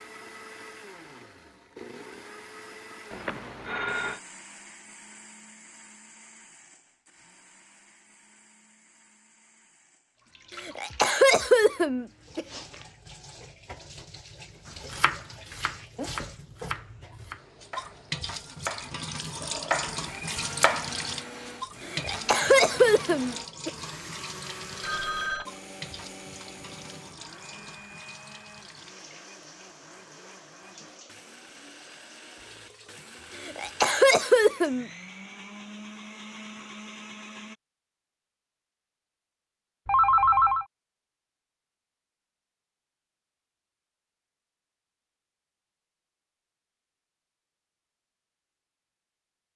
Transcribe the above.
(no speech)